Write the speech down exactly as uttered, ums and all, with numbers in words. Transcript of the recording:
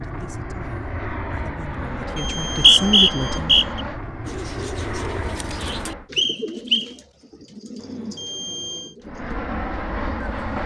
Lisa Dyer, rather wondering that he attracted so little attention.